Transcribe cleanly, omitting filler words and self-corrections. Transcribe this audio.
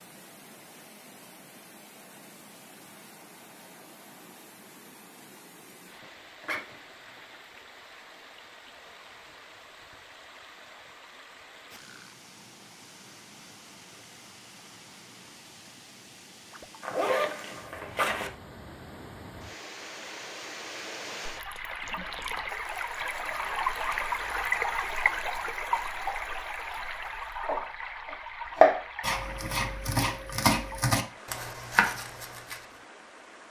(no speech)